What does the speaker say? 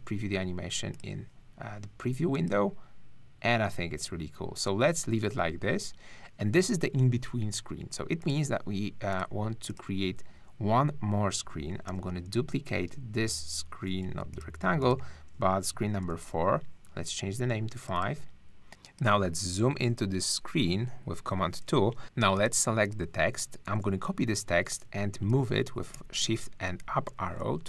preview the animation in the preview window, and I think it's really cool. So let's leave it like this. And this is the in-between screen. So it means that we want to create one more screen. I'm going to duplicate this screen, not the rectangle, but screen number 4. Let's change the name to 5. Now let's zoom into this screen with Command 2. Now let's select the text. I'm going to copy this text and move it with Shift and up arrow